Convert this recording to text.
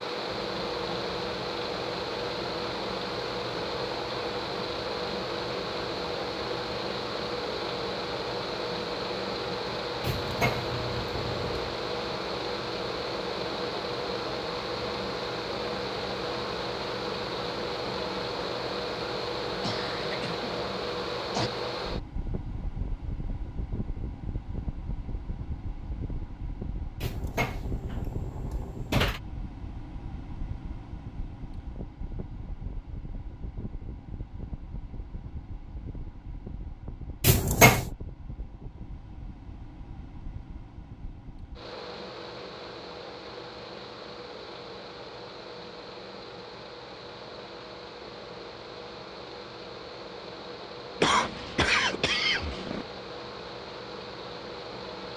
(no speech)